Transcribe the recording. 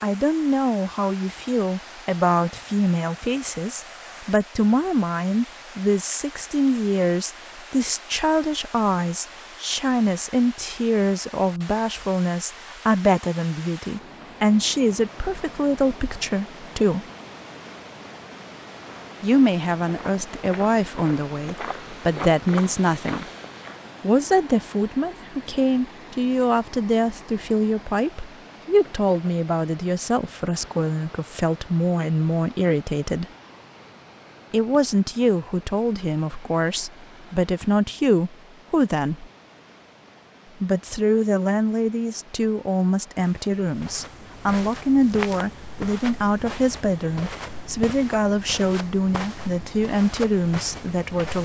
I don't know how you feel about female faces, but to my mind, with 16 years, these childish eyes, shyness and tears of bashfulness are better than beauty, and she is a perfect little picture, too. You may have unearthed a wife on the way, but that means nothing. Was that the footman who came to you after death to fill your pipe? You told me about it yourself. Raskolnikov felt more and more irritated. It wasn't you who told him, of course, but if not you, who then? But through the landlady's 2 almost empty rooms, unlocking a door leading out of his bedroom, Svidrigaïlov showed Dunya the 2 empty rooms that were to